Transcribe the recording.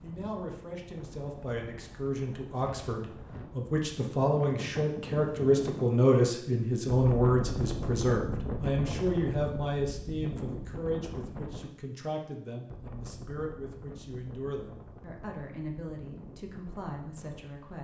He now refreshed himself by an excursion to Oxford, of which the following short characteristical notice, in his own words, is preserved. I am sure you have my esteem for the courage with which you contracted them, and the spirit with which you endure them. Her utter inability to comply with such a request.